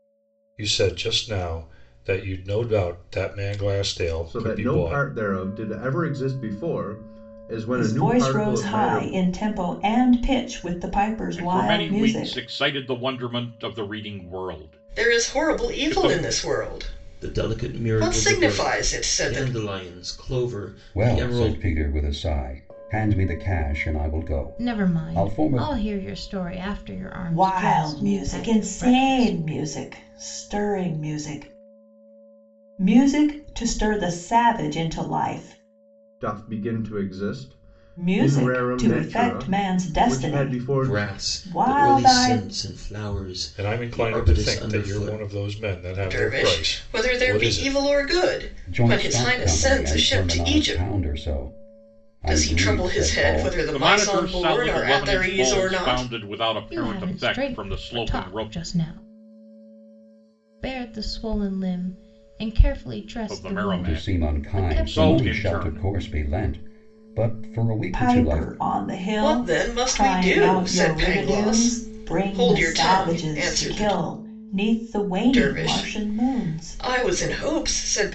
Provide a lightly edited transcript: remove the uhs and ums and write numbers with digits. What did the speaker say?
You said just now that you'd no doubt that man Glassdale could be bought. So that no part thereof did ever exist before is when his voice rose high in tempo and pitch with the piper's wild music. For many weeks excited the wonderment of the reading world. There is horrible evil in this world. The delicate miracles. What signifies it? Said dandelions, clover, well, the emerald. Said Peter with a sigh. Hand me the cash and I will go. Never mind. I'll hear your story after your arms. Wild music, insane music, stirring music. Music to stir the savage into life. Doth begin to exist. Music to effect man's destiny. Grass, wild-eyed scents and flowers. And I'm inclined to think that you're one of those men that have their price. Whether there be evil or good, when His Highness sends a ship to Egypt. Does he trouble his head whether the monks on board are at their ease or not? Founded without apparent effect from the sloping rope just now. Bared the swollen limb and carefully dressed the wound. To seem unkind, so money shall of course be lent. But for a week or two on the hill. What then must we do? Said Pangloss. Bring hold your tongue, answered to kill, 'neath the waning Martian moons. I was in hopes, said